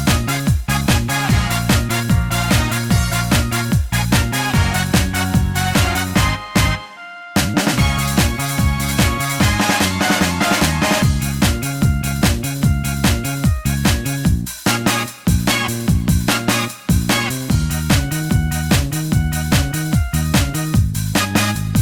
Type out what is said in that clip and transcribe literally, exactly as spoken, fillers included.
(no speech)